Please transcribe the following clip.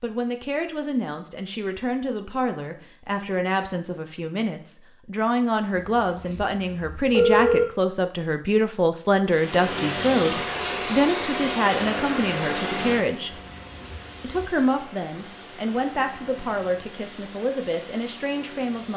But when the carriage was announced and she returned to the parlor, after an absence of a few minutes, drawing on her gloves and buttoning her pretty jacket close up to her beautiful, slender, dusky throat, Dennis took his hat and accompanied her to the carriage. He took her muff then, and went back to the parlor to kiss Miss Elizabeth in a strange frame of mind.